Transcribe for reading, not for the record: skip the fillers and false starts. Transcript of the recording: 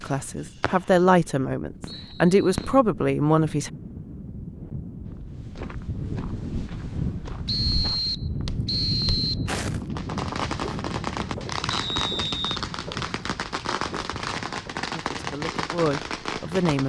classes have their lighter moments, and it was probably in one of his... a little boy of the name of